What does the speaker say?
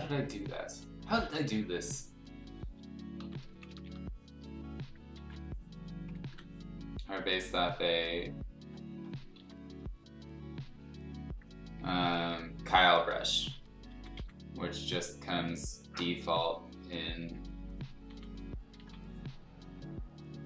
How did I do that? How did I do this? Our base staff A. Kyle Brush, which just comes default in